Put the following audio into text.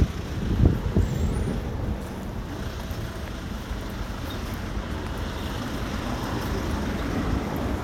(no speech)